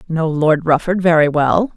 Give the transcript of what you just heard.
"No, Lord Rufford, very well."